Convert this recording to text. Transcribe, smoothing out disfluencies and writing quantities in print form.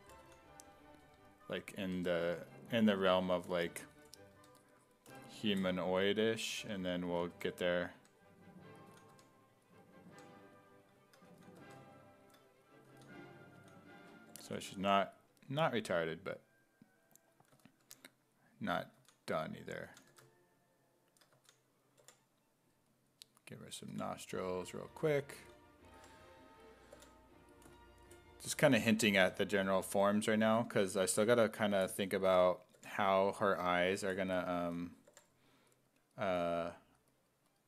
like in the realm of like humanoid-ish, and then we'll get there. So she's not retarded, but not done either. Give her some nostrils real quick. Just kind of hinting at the general forms right now, because I still got to kind of think about how her eyes are going to